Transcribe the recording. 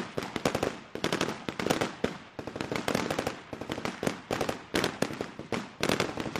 (no speech)